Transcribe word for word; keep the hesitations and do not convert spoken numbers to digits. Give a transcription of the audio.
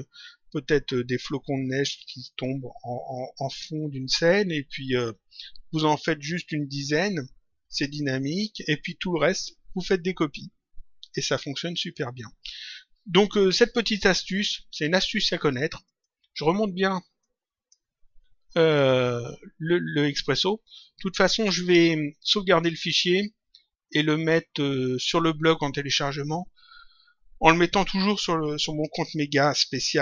peut-être des flocons de neige qui tombent en, en, en fond d'une scène, et puis euh, vous en faites juste une dizaine, c'est dynamique, et puis tout le reste, vous faites des copies. Et ça fonctionne super bien. Donc euh, cette petite astuce, c'est une astuce à connaître. Je remonte bien euh, le, le Expresso. De toute façon, je vais sauvegarder le fichier et le mettre euh, sur le blog en téléchargement, en le mettant toujours sur, le, sur mon compte méga spécial.